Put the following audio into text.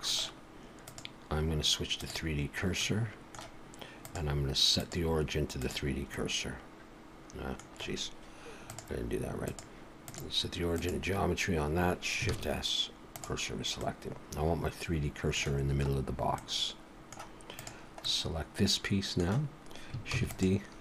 box. I'm going to switch to 3D cursor, and I'm going to set the origin to the 3D cursor. Jeez, I didn't do that right. Set the origin of geometry on that, Shift S, cursor is selected. I want my 3D cursor in the middle of the box. Select this piece now, Shift D,